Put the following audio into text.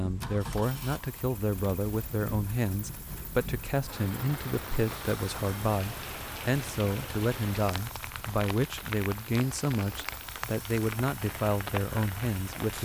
therefore, not to kill their brother with their own hands, but to cast him into the pit that was hard by, and so to let him die, by which they would gain so much that they would not defile their own hands with